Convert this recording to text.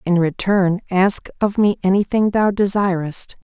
In return, ask of me anything thou desirest,